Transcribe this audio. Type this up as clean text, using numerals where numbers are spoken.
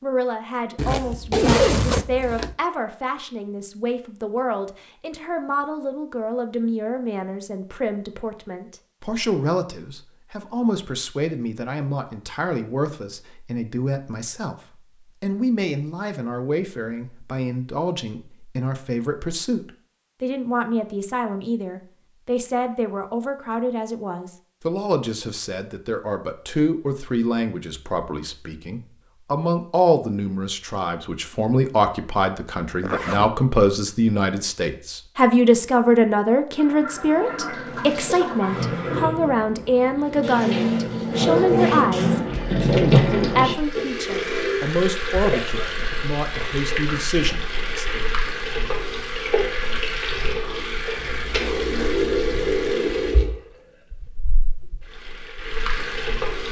Marilla had almost begun to despair of ever fashioning this waif of the world into her model little girl of demure manners and prim deportment. Partial relatives have almost persuaded me that I am not entirely worthless in a duet myself, and we may enliven our wayfaring by indulging in our favorite pursuit. They didn't want me at the asylum either. They said they were overcrowded as it was. Philologists have said that there are but 2 or 3 languages, properly speaking, among all the numerous tribes which formerly occupied the country that now composes the United States. Have you discovered another kindred spirit? Excitement hung around Anne like a garment, shone in her eyes, beamed through every feature. A most arbitrary, if not a hasty decision, Miss Thayer.